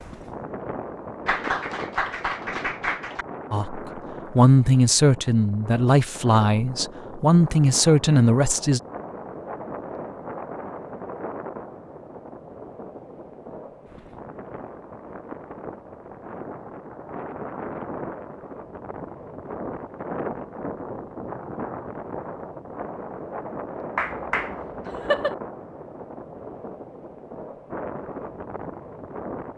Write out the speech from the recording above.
Hark, one thing is certain, that life flies. One thing is certain, and the rest is...